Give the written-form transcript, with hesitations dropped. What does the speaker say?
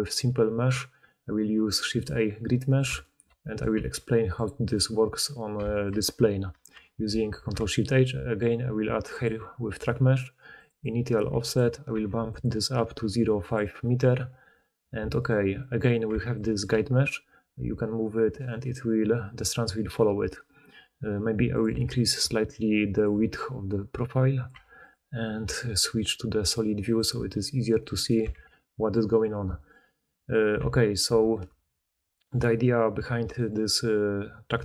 With simple mesh, I will use Shift-A grid mesh, and I will explain how this works on this plane. Using Ctrl-Shift-H again, I will add hair with track mesh. Initial offset, I will bump this up to 0.5 meter. And okay, again we have this guide mesh. You can move it and the strands will follow it. Maybe I will increase slightly the width of the profile and switch to the solid view so it is easier to see what is going on. Okay, so the idea behind this track